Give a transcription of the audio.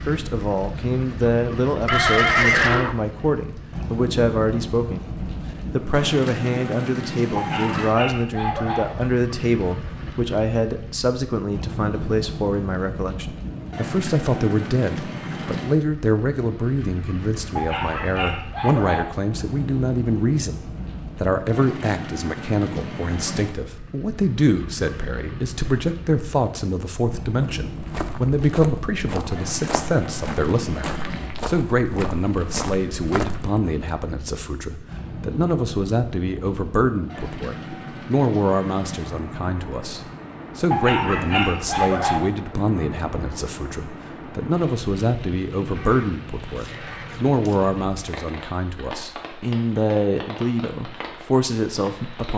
First of all came the little episode from the time of my courting, of which I have already spoken. The pressure of a hand under the table gave rise in the dream to the under the table, which I had subsequently to find a place for in my recollection. At first I thought they were dead, but later their regular breathing convinced me of my error. One writer claims that we do not even reason, that our every act is mechanical or instinctive. What they do, said Perry, is to project their thoughts into the fourth dimension, when they become appreciable to the sixth sense of their listener. So great were the number of slaves who waited upon the inhabitants of Phutra, that none of us was apt to be overburdened with work, nor were our masters unkind to us. So great were the number of slaves who waited upon the inhabitants of Phutra, that none of us was apt to be overburdened with work, nor were our masters unkind to us. In the Glebo, forces itself upon